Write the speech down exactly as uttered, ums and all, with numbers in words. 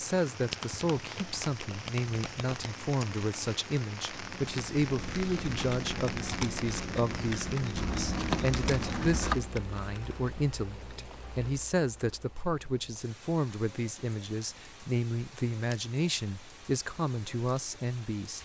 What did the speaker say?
says that the soul keeps something, namely, not informed with such image, which is able freely to judge of the species of these images, and that this is the mind or intellect. And he says that the part which is informed with these images, namely, the imagination, is common to us and beasts.